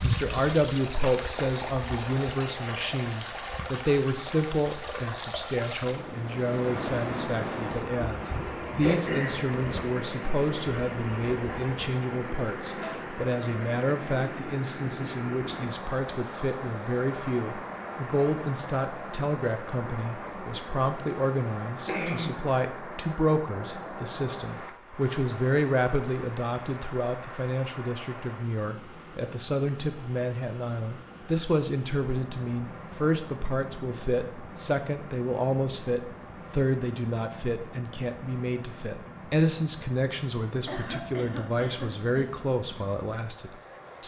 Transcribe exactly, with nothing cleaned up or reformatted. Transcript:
Mister R W Pope says of the universal machines that they were simple and substantial and generally satisfactory, but adds, "These instruments were supposed to have been made with interchangeable parts, but as a matter of fact the instances in which these parts would fit were very few. The Gold and Stock Telegraph Company was promptly organized to supply to brokers the system, which was very rapidly adopted throughout the financial district of New York, at the southern tip of Manhattan Island. This was interpreted to mean, first, the parts will fit, second, they will almost fit, third, they do not fit and can't be made to fit." Edison's connections with this particular device was very close while it lasted.